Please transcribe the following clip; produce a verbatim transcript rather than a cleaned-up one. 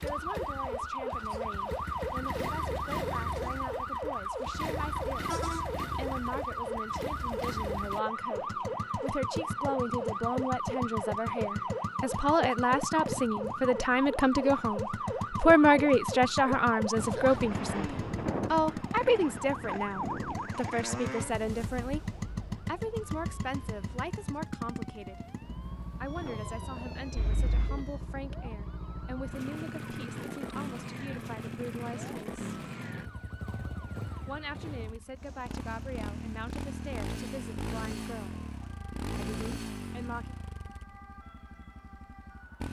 There was one glorious tramp in the lane, when the professor's great laugh rang out like a boy's for sheer high spirits, and when Margaret was an enchanting vision in her long coat, with her cheeks glowing through the blown wet tendrils of her hair. As Paula at last stopped singing, for the time had come to go home, poor Marguerite stretched out her arms as if groping for something. Oh, everything's different now, the first speaker said indifferently. Everything's more expensive, life is more complicated. I wondered as I saw him enter with such a humble, frank air, and with a new look of peace that seemed almost to beautify the brutalized face. One afternoon we said goodbye to Gabrielle and mounted the stairs to visit the blind girl. Everything and mocking.